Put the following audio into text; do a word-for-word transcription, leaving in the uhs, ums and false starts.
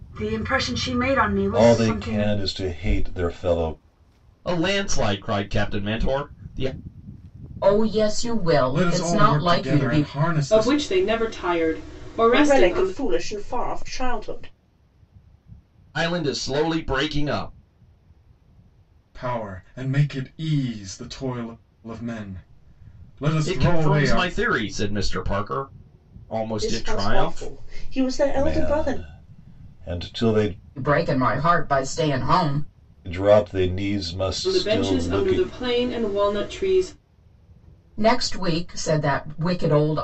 The impression she made on me was All they something... can is to hate their fellow... A landslide, cried Captain Mentor. The... Oh, yes, you will. Let it's not like you to be harnessed. Of which they never tired, or rested. A relic of foolish and far-off childhood. Island is slowly breaking up. Power, and make it ease the toil of men. Let us it throw confirms away my our... theory, said Mister Parker, almost this in triumph. Awful. He was their elder Man. brother. And till they... Breaking my heart by staying home. Drop their knees must On the benches under the plane and walnut trees. Next week, said that wicked old